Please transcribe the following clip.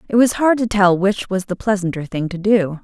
It was hard to tell which was the pleasanter thing to do.